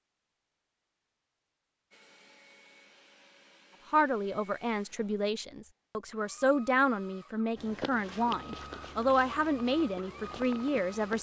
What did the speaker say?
Heartily over Anne's tribulations, folks who are so down on me for making currant wine, although I haven't made any for 3 years ever